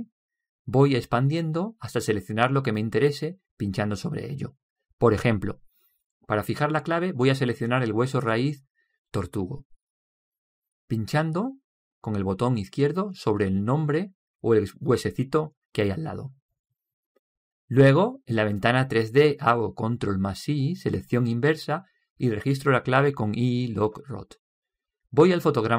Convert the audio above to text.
voy expandiendo hasta seleccionar lo que me interese pinchando sobre ello. Por ejemplo, para fijar la clave voy a seleccionar el hueso raíz tortugo, pinchando con el botón izquierdo sobre el nombre o el huesecito que hay al lado. Luego, en la ventana 3D hago Control+I, selección inversa y registro la clave con I-Lock-Rot. Voy al fotograma